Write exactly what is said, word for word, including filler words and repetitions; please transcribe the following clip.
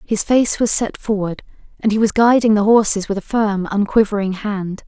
His face was set forward, and he was guiding the horses with a firm, unquivering hand.